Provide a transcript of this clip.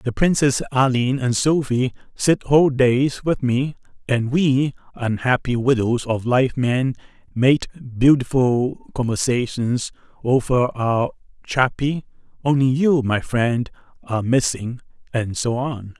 The Princess Aline and Sophie sit whole days with me, and we, unhappy widows of life men, made beautiful conversations over our chappie. Only you, my friend, are missing, and so on.